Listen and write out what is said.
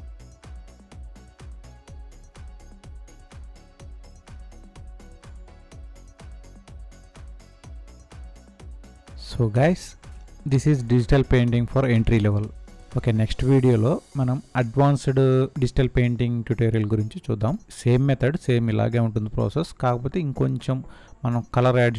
So guys, this is digital painting for entry level. Okay, next video lo manam advanced digital painting tutorial gurinchi chuddam. Same method, same ilage untundi process, kaakapothe inkoncham మనం colour add